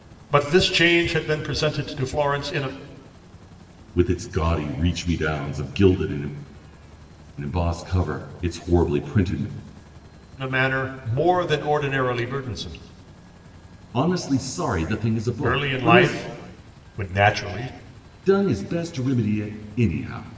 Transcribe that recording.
But this change had been presented to Florence with its gaudy reach-me-downs of gilded and embossed cover, it's horribly printed in a manner more than ordinarily burdensome. Honestly sorry the thing is a book. Early in life would naturally done his best to remedy it anyhow.